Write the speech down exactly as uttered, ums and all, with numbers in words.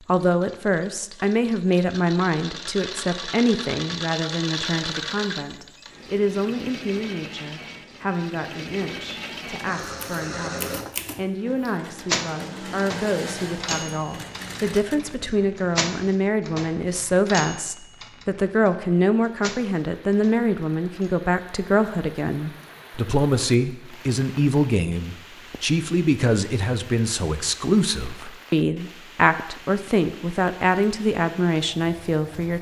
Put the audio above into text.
although at first I may have made up my mind to accept anything rather than return to the convent. It is only in human nature, having got an inch, to ask for an hour. And you and I, sweet love, are of those who would have it all. The difference between a girl and a married woman is so vast that the girl can no more comprehend it than the married woman can go back to girlhood again. Diplomacy is an evil game, chiefly because it has been so exclusive. Read, act, or think without adding to the admiration I feel for your